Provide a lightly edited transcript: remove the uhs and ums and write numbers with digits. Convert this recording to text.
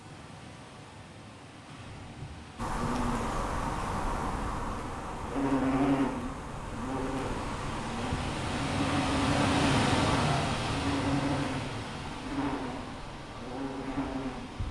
(no speech)